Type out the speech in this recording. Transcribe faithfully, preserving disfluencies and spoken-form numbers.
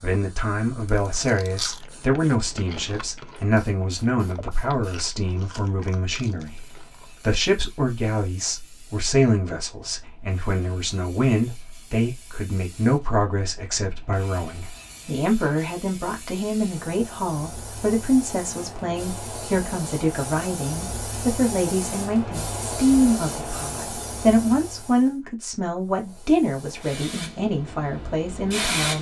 In the time of Belisarius, there were no steamships, and nothing was known of the power of steam for moving machinery. The ships or galleys were sailing vessels, and when there was no wind, they could make no progress except by rowing. The emperor had them brought to him in the great hall, where the princess was playing Here Comes the Duke Arriving with her ladies in waiting, steaming on the pot. Then at once one could smell what dinner was ready in any fireplace in the town.